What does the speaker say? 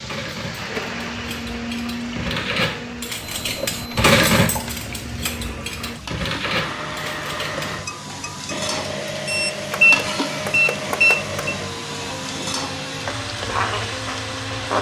(no speech)